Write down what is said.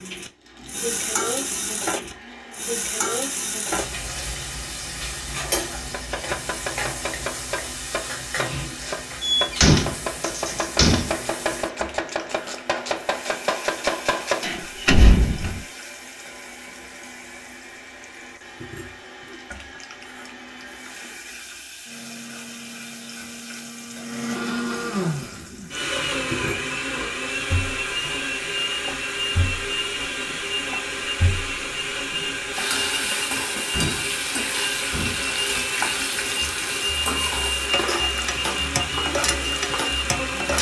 (no speech)